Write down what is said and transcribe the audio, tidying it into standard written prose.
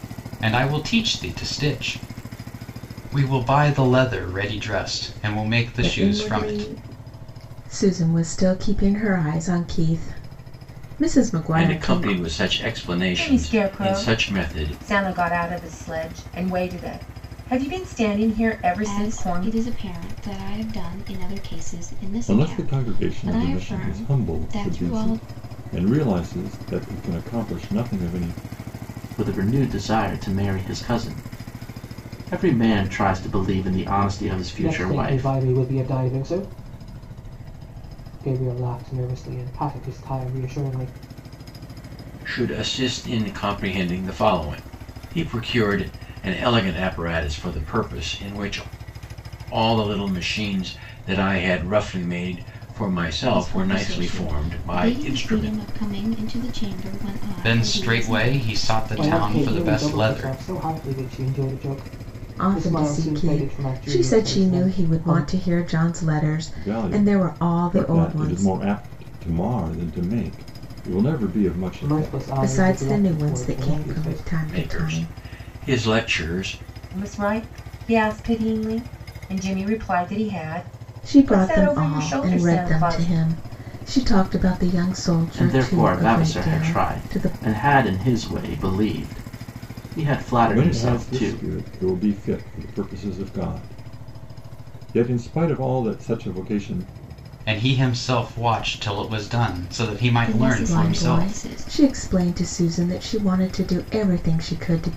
and I will teach thee to stitch. We will buy the leather ready dressed, and will make the shoes from it. Susan was still keeping her eyes on Keith. Mrs. McGuire, and accompanied with such explanations and such method. Santa got out of his sledge and waited it. Have you been standing here ever since morning? It is apparent that I have done in other cases in this account, the congregation of the mission is humble, and realizes that it can accomplish nothing of any, with a renewed desire to marry his cousin. Every man tries to believe in the honesty of his future wife. Ivy will be of diving, sir. Gabriel laughed nervously and patted his thigh reassuringly. Should assist in comprehending the following. He procured an elegant apparatus for the purpose, in which all the little machines that I had roughly made for myself were nicely formed by instrument. Then straightway he sought the town for the best leather. Often to see Keith, she said she knew he would want to hear John's letters, and there were all the old ones. It is more apt to mar than to make. It will never be of much effect. Besides the new ones that came from time to time. His lectures. Miss Wright? He asked pityingly, and Jimmy replied that he had. She brought them all and read them to him. She talked about the young soldier, and therefore Vavasor had tried, and had in his way believed. He had flattered himself, too. Spirit, it will be fit for the purposes of God. Yet in spite of all that such a vocation... And he himself watched till it was done, so that he might learn for himself. She explained to Susan that she wanted to do everything she could to